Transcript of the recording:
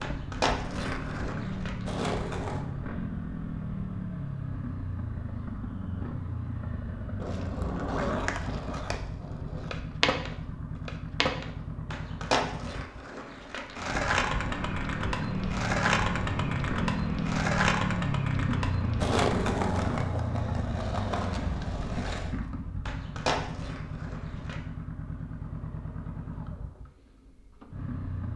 (no speech)